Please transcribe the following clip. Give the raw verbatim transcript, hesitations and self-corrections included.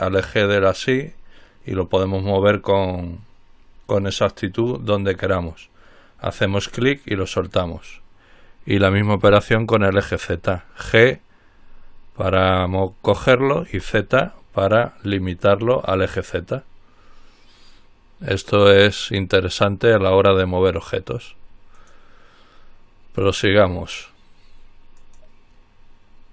al eje del así y lo podemos mover con, con exactitud donde queramos. Hacemos clic y lo soltamos. Y la misma operación con el eje Z. G para cogerlo y Z para limitarlo al eje Z. Esto es interesante a la hora de mover objetos. Prosigamos.